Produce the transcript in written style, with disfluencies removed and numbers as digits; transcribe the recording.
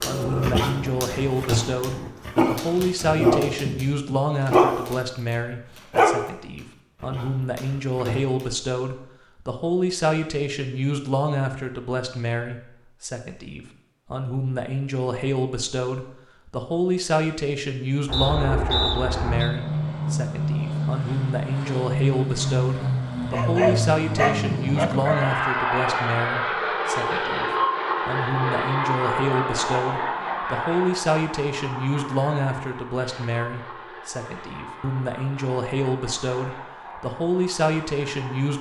on whom the angel hail bestowed, with the holy salutation used long after the blessed Mary, the second Eve, on whom the angel hail bestowed, the holy salutation used long after the blessed Mary, second Eve, on whom the angel hail bestowed, the holy salutation used long after the blessed Mary, second Eve, on whom the angel hail bestowed, the holy salutation used long after the blessed Mary, second Eve, on whom the angel hail bestowed, the holy salutation used long after the blessed Mary, second Eve, whom the angel hail bestowed, the holy salutation used